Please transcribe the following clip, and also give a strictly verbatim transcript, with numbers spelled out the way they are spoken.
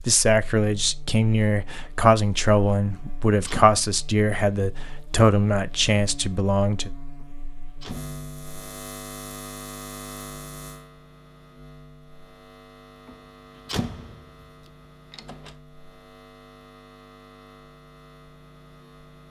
This sacrilege came near causing trouble and would have cost us dear had the totem not chanced to belong to.